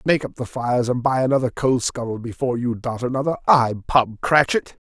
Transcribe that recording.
Make up the fires and buy another coal scuttle before you dot another I, Pub Cratchit.